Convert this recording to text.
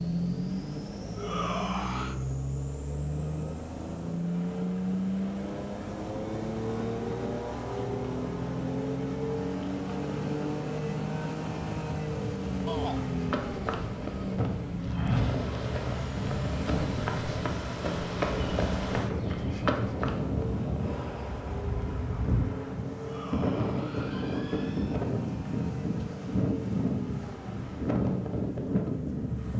(no speech)